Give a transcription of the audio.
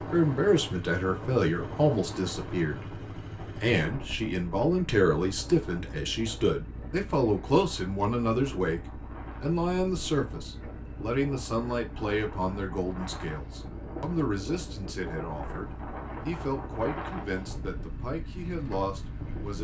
Her embarrassment at her failure almost disappeared, and she involuntarily stiffened as she stood. They follow close in one another's wake and lie on the surface, letting the sunlight play upon their golden scales. From the resistance it had offered, he felt quite convinced that the pike he had lost was